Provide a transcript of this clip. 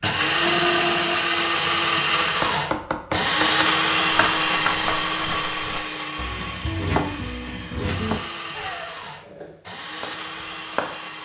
(no speech)